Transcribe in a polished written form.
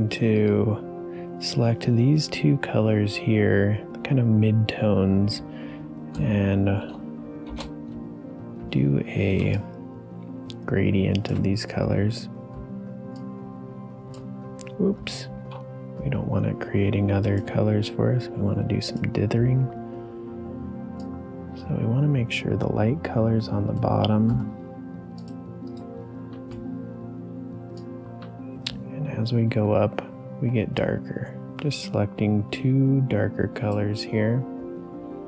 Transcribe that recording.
to select these two colors here, kind of mid-tones, and do a gradient of these colors. Oops, we don't want it creating other colors for us. We want to do some dithering. So we want to make sure the light colors on the bottom. And as we go up, we get darker. Just selecting two darker colors here.